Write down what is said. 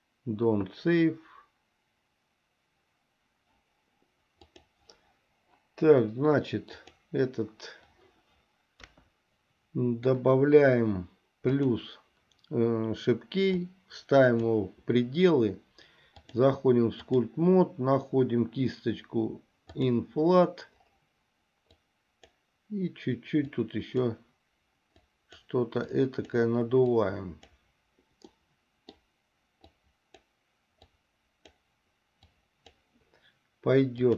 Don't save. Так, значит, этот добавляем плюс ShipKey, ставим его в пределы, заходим в Sculpt Mode, находим кисточку Inflat и чуть-чуть тут еще что-то этакое надуваем. Пойдет.